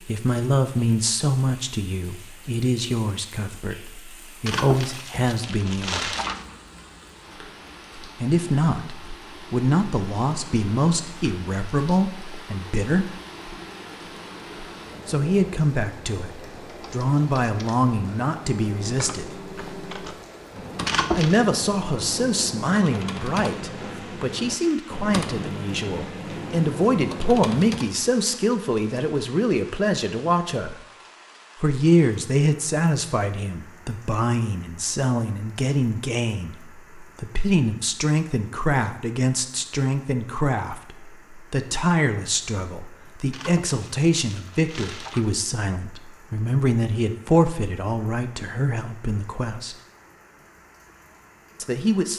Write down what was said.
If my love means so much to you, it is yours, Cuthbert. It always has been yours. And if not, would not the loss be most irreparable and bitter? So he had come back to it, drawn by a longing not to be resisted. I never saw her so smiling and bright, but she seemed quieter than usual, and avoided poor Mickey so skillfully that it was really a pleasure to watch her. For years they had satisfied him, the buying and selling and getting gain, the pitting of strength and craft against strength and craft, the tireless struggle, the exultation of victory. He was silent, remembering that he had forfeited all right to her help in the quest. That he was